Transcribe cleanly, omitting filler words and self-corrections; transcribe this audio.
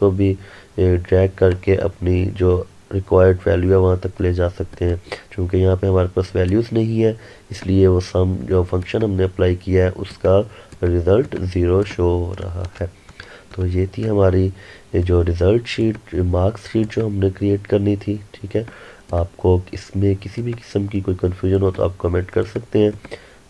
को भी ड्रैग करके अपनी जो रिक्वायर्ड वैल्यू है वहाँ तक ले जा सकते हैं। क्योंकि यहाँ पे हमारे पास वैल्यूज़ नहीं है, इसलिए वो सम जो फंक्शन हमने अप्लाई किया है उसका रिज़ल्ट 0 शो हो रहा है। तो ये थी हमारी जो रिज़ल्ट शीट, मार्क्स शीट जो हमने क्रिएट करनी थी। ठीक है, आपको इसमें किसी भी किस्म की कोई कन्फ्यूजन हो तो आप कमेंट कर सकते हैं।